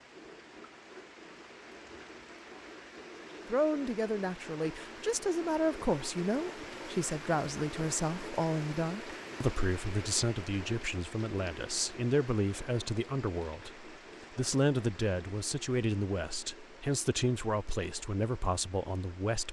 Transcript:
Thrown together naturally, just as a matter of course, you know, she said drowsily to herself, all in the dark. The proof of the descent of the Egyptians from Atlantis, in their belief as to the underworld. This land of the dead was situated in the west, hence the tombs were all placed, whenever possible, on the west